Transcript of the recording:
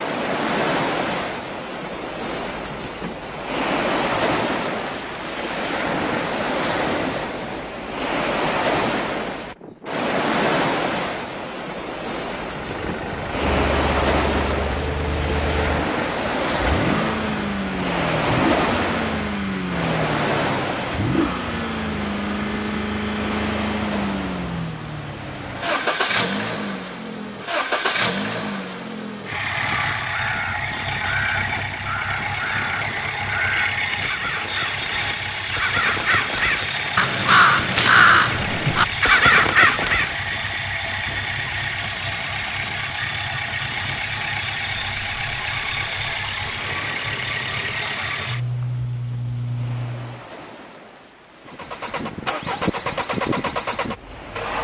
(no speech)